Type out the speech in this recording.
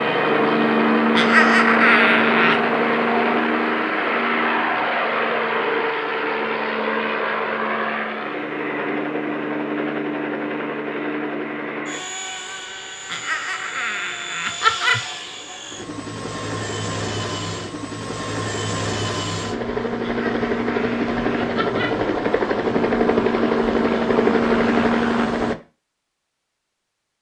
(no speech)